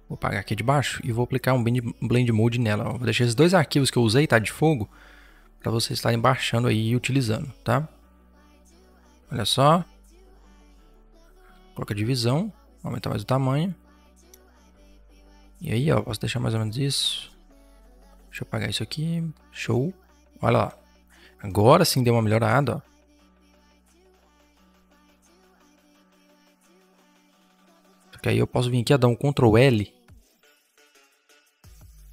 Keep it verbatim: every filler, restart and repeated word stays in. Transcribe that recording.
Vou apagar aqui de baixo e vou aplicar um Blend Mode nela. Ó. Vou deixar esses dois arquivos que eu usei, tá, de fogo, para vocês estarem baixando aí e utilizando, tá? Olha só. Coloca a divisão, aumentar mais o tamanho. E aí, ó, posso deixar mais ou menos isso. Deixa eu apagar isso aqui. Show. Olha lá. Agora sim deu uma melhorada, ó. Só que aí eu posso vir aqui, ó, dar um control L.